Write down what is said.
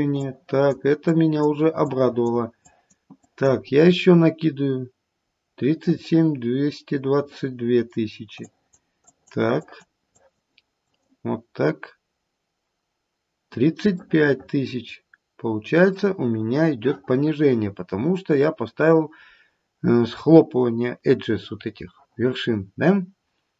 Так, это меня уже обрадовало. Так, я еще накидываю 37 222 тысячи. Так. Вот так. 35 тысяч. Получается, у меня идет понижение, потому что я поставил схлопывание edges вот этих вершин, да?